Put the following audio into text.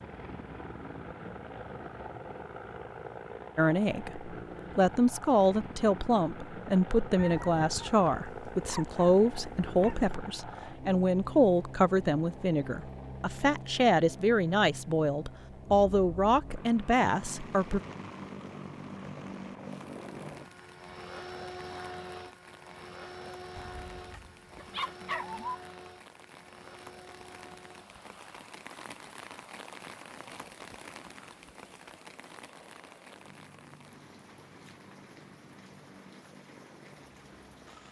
An egg. Let them scald till plump and put them in a glass jar with some cloves and whole peppers, and when cold, cover them with vinegar. A fat shad is very nice boiled, although rock and bass are